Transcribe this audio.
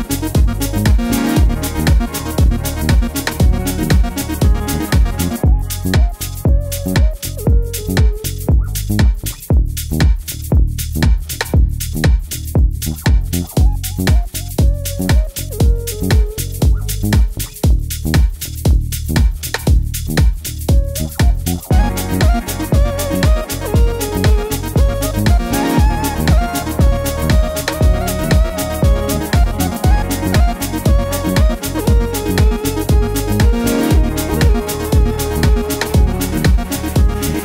(no speech)